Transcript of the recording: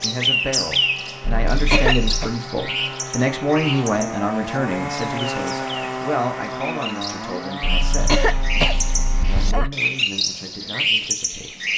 He has a barrel, and I understand it is pretty full." The next morning he went, and on returning, said to his host, "Well, I called on Mr. Tobin, and I said—" One more management which I did not anticipate.